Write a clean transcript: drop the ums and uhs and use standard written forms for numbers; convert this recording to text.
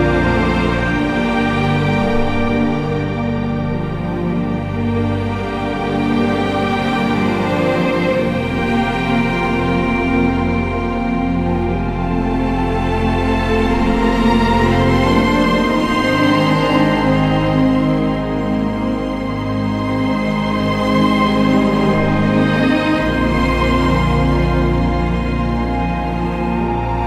(no speech)